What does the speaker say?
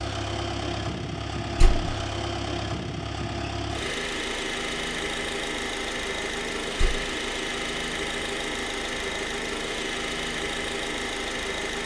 (no speech)